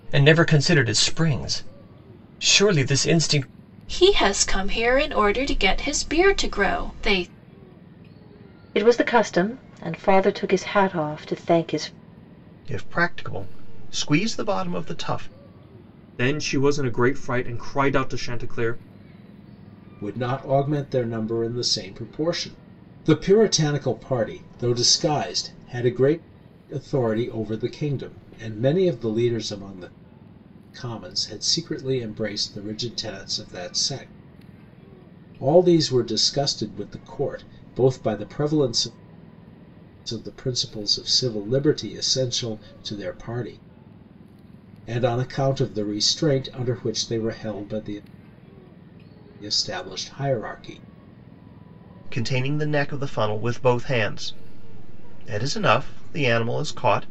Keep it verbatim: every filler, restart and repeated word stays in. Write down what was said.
and never considered its springs. Surely this instinct... He has come here in order to get his beard to grow. They... It was the custom, and Father took his hat off to thank his... If practicable, squeeze the bottom of the tuft. Then she was in a great fright and cried out to Chanticleer, would not augment their number in the same proportion. The puritanical party, though disguised, had a great authority over the kingdom, and many of the leaders among the commons had secretly embraced the rigid tenets of that sect. All these were disgusted with the court, both by the prevalence of the principles of civil liberty essential to their party, and on account of the restraint under which they were held by the established hierarchy. Containing the neck of the funnel with both hands. That is enough. The animal is caught.